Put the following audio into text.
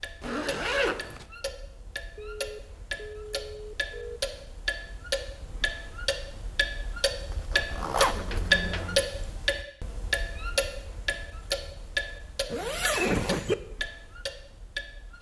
(no speech)